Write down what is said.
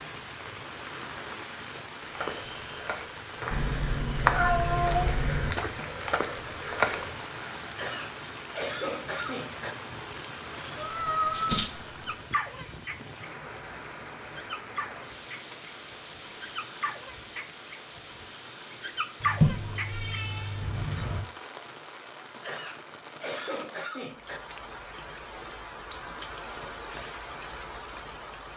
(no speech)